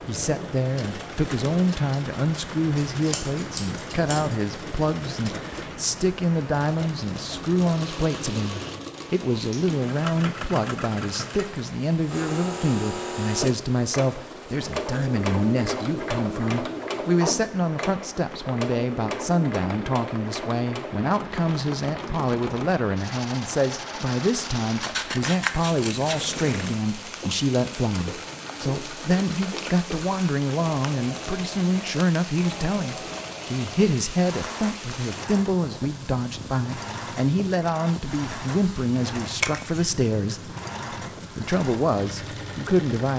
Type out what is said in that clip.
He sat there and took his own time to unscrew his heel plates and cut out his plugs and stick in the diamonds and screw on his plates again. It was a little round plug about as thick as the end of your little finger, and I says to myself, there's a diamond in the nest you've come from. We was setting on the front steps one day about sundown talking this way, when out comes his Aunt Polly with a letter in her hand and says, by this time his Aunt Polly was all straight again, and she let fly. So then he got to wandering along, and pretty soon, sure enough, he was telling. He hit his head a thump with her thimble as we dodged by, and he let on to be whimpering as we struck for the stairs. The trouble was, he couldn't divide